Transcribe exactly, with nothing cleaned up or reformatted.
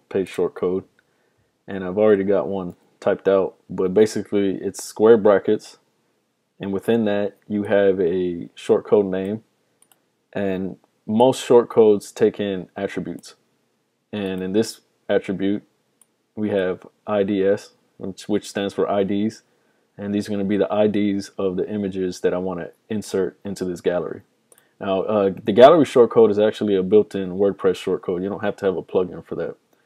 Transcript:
page short code, and I've already got one typed out, but basically it's square brackets, and within that you have a short code name, and most short codes take in attributes, and in this attribute we have I D S, which, which stands for I Ds, and these are going to be the I Ds of the images that I want to insert into this gallery. Now uh, the gallery shortcode is actually a built-in WordPress shortcode. You don't have to have a plugin for that.